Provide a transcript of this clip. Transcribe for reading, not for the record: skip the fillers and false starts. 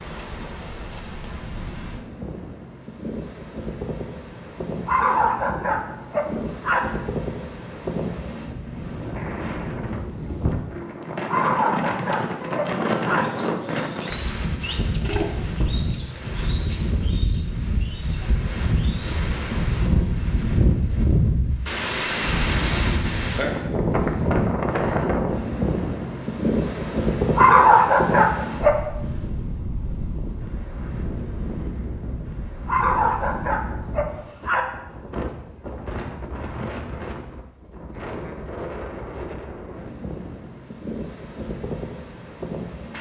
(no speech)